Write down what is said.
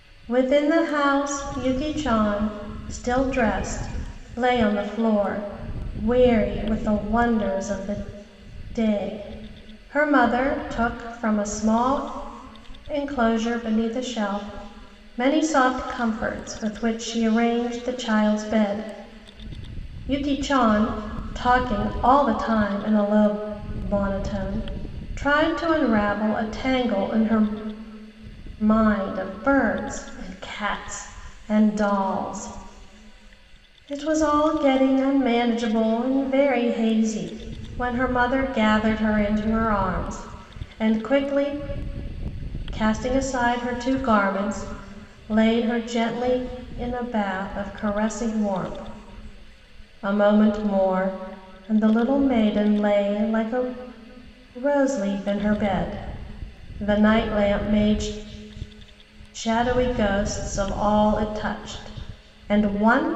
Within the house, Yuki-chan, still dressed, lay on the floor, weary with the wonders of the day. Her mother took from a small enclosure beneath a shelf many soft comforts with which she arranged the child's bed. Yuki-chan, talking all the time in a low monotone, tried to unravel a tangle in her mind of birds and cats and dolls. It was all getting unmanageable and very hazy when her mother gathered her into her arms and quickly, casting aside her 2 garments, laid her gently in a bath of caressing warmth. A moment more, and the little maiden lay like a rose leaf in her bed. The night lamp made shadowy ghosts of all it touched, and one